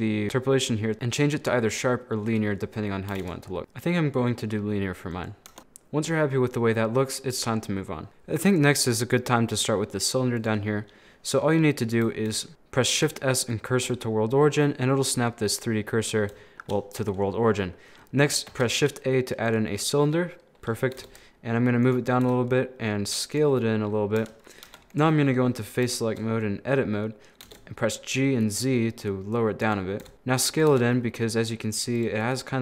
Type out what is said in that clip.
the interpolation here and change it to either sharp or linear depending on how you want it to look. I think I'm going to do linear for mine. Once you're happy with the way that looks, it's time to move on. I think next is a good time to start with the cylinder down here. So all you need to do is press Shift S and cursor to world origin, and it'll snap this 3D cursor, well, to the world origin. Next, press Shift A to add in a cylinder. Perfect. And I'm going to move it down a little bit and scale it in a little bit. Now I'm going to go into face select mode and edit mode and press G and Z to lower it down a bit. Now scale it in because as you can see, it has kind